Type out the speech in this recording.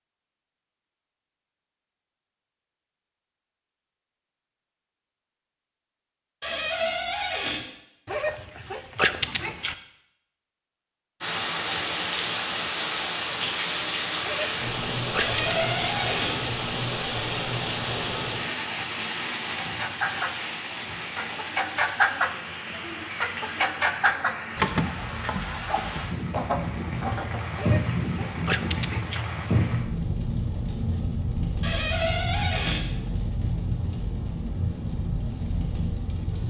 (no speech)